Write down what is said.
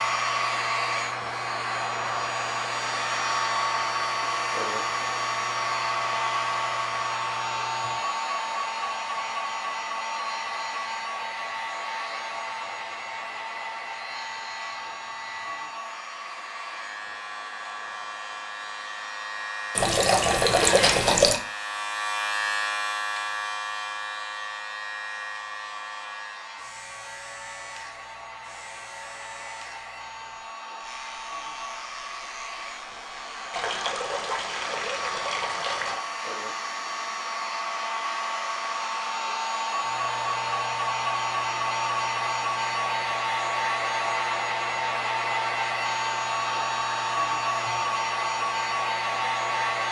(no speech)